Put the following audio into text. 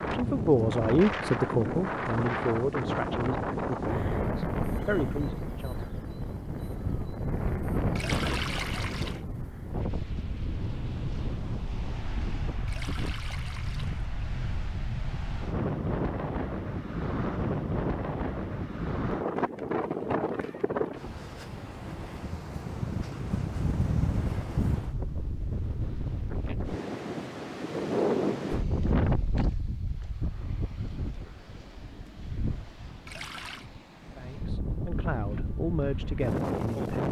"Looking for boars, are you?" said the corporal, leaning forward and scratching his back with both hands. Very pleased with the chance. All merged together in one